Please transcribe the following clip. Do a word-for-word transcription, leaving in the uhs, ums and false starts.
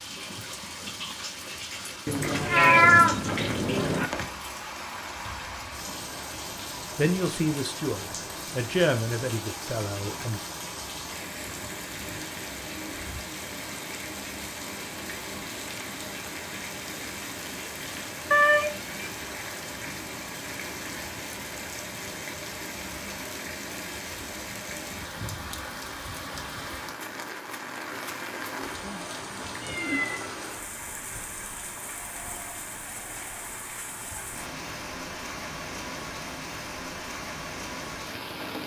Then you'll see the steward, a German, a very good fellow, and